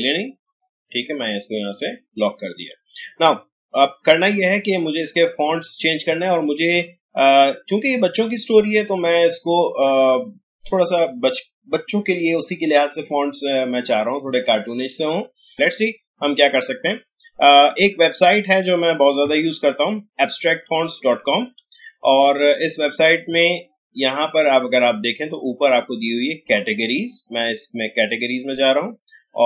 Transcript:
नहीं, ठीक है, मैं इसको यहाँ से लॉक कर दिया। नाउ अब करना यह है कि मुझे इसके फॉन्ट्स चेंज करना है, और मुझे चूंकि ये बच्चों की स्टोरी है तो मैं इसको थोड़ा सा बच्चों के लिए उसी के लिहाज से फॉन्ट्स मैं चाह रहा हूँ थोड़े कार्टूनिश से हों। लेट्स सी हम क्या कर सकते हैं। एक वेबसाइट है जो मैं बहुत ज्यादा यूज करता हूँ, abstractfonts.com, और इस वेबसाइट में यहाँ पर अगर आप देखें तो ऊपर आपको दी हुई है कैटेगरीज। मैं इसमें कैटेगरीज में जा रहा हूँ